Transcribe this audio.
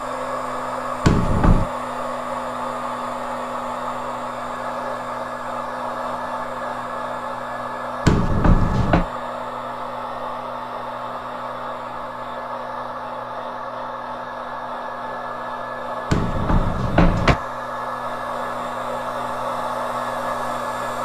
(no speech)